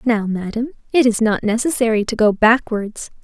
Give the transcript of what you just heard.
Now, madam, it is not necessary to go backwards.